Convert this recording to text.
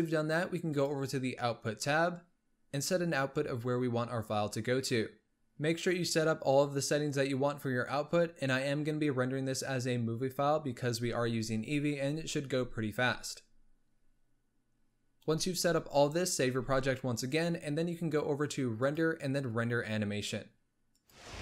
we've done that, we can go over to the Output tab and set an output of where we want our file to go to. Make sure you set up all of the settings that you want for your output, and I am going to be rendering this as a movie file because we are using Eevee and it should go pretty fast. Once you've set up all this, save your project once again, and then you can go over to Render and then Render Animation.